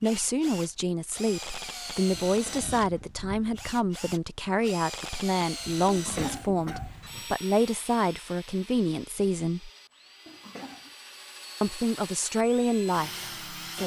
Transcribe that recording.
No sooner was Jean asleep than the boys decided the time had come for them to carry out a plan long since formed, but laid aside for a convenient season. Something of Australian life.